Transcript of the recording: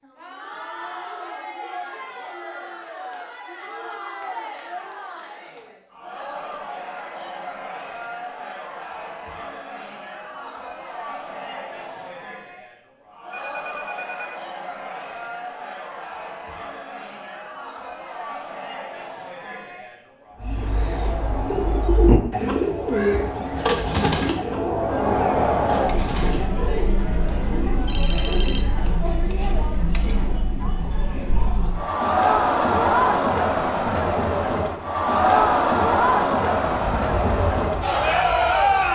(no speech)